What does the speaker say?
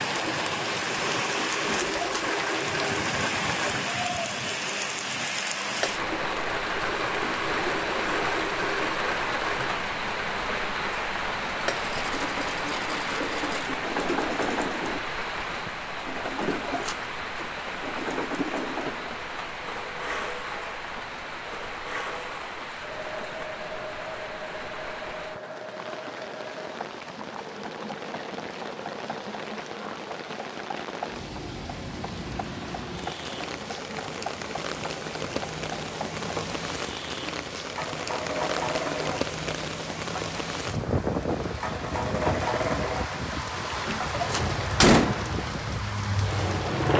(no speech)